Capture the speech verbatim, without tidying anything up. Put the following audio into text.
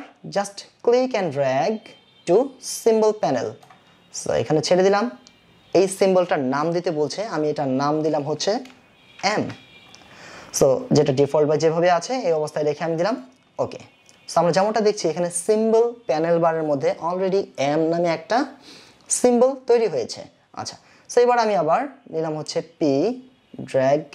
Just click and drag two symbol panel. So এখানে ছেড়ে দিলাম। এই সিম্বলটার নাম দিতে বলছে, আমি এটার নাম দিলাম হচ্ছে এম। সো যেটা ডিফল্ট বা যেভাবে আছে এই অবস্থায় রেখে আমি দিলাম ওকে। সো আমরা যেমনটা দেখছি এখানে সিম্বল প্যানেল বারের মধ্যে অলরেডি এম নামে একটা সিম্বল তৈরি হয়েছে। আচ্ছা, সো এবার আমি আবার নিলাম হচ্ছে পি, ড্র্যাগ